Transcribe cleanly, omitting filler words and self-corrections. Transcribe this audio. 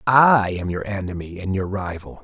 I am your enemy and your rival.